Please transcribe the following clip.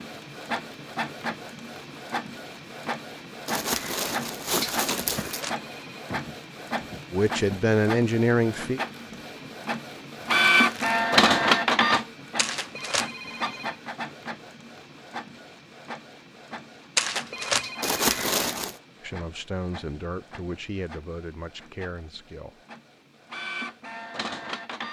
which had been an engineering feat. Of stones and dirt to which he had devoted much care and skill.